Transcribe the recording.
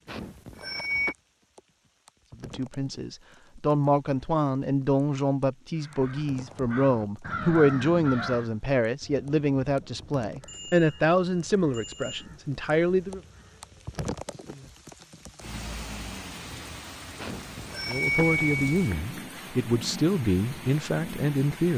The two princes, Don Marc-Antoine and Don Jean-Baptiste Borghese from Rome, who were enjoying themselves in Paris, yet living without display, and 1,000 similar expressions, entirely the authority of the Union, it would still be, in fact and in theory,